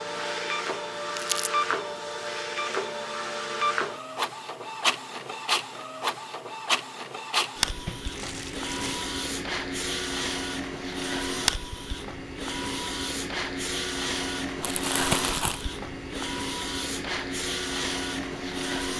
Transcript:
(no speech)